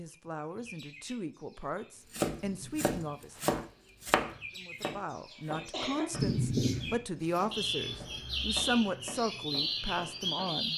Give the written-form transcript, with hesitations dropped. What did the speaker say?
his flours into 2 equal parts and sweeping off his hat, with a bow, not to Constance, but to the officers, who somewhat sulkily passed them on.